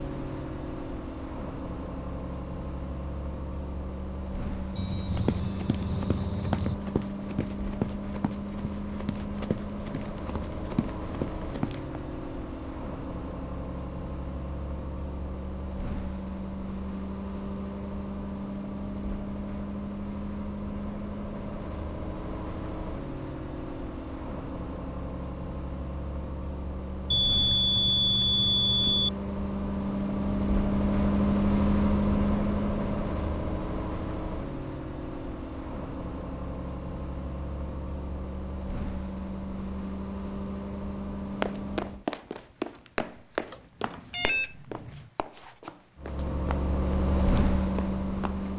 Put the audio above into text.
(no speech)